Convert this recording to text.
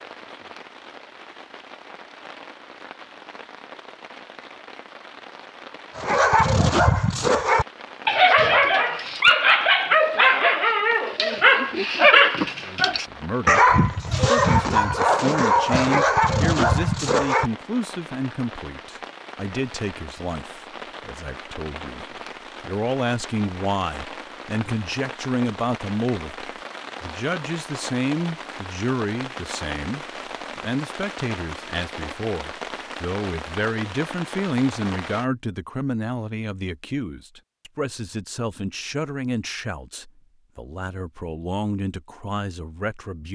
Murder. Circumstances form a chain, irresistibly conclusive and complete. I did take his life, as I've told you. You're all asking why, and conjecturing about the motive. The judge is the same, the jury the same, and the spectators as before, though with very different feelings in regard to the criminality of the accused. Expresses itself in shuddering and shouts, the latter prolonged into cries of retribution.